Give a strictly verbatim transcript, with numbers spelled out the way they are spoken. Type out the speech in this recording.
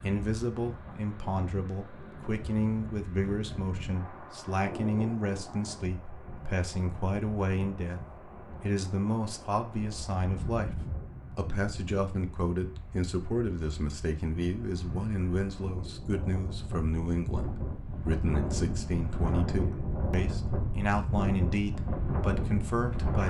invisible, imponderable, quickening with vigorous motion, slackening in rest and sleep, passing quite away in death. It is the most obvious sign of life. A passage often quoted in support of this mistaken view is one in Winslow's Good News from New England, written in sixteen twenty-two. Based in outline indeed, but confirmed by